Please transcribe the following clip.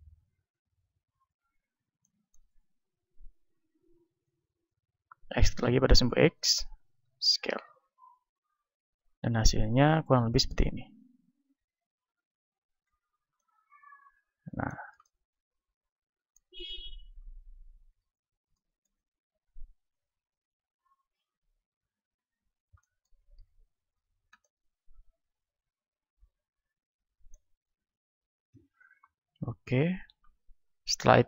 X lagi pada simbol X, scale. Dan hasilnya kurang lebih seperti ini. Nah, oke. Setelah